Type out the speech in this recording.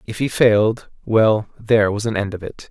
If he failed, well, there was an end of it.